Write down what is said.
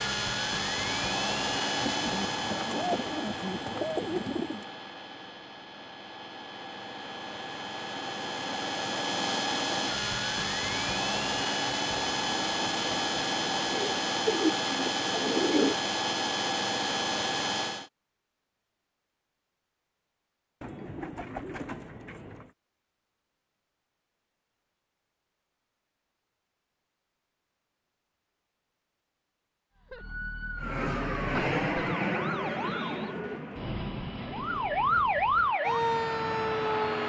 (no speech)